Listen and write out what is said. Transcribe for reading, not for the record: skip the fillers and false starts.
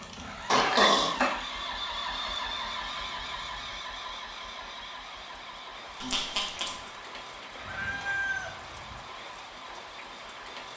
(no speech)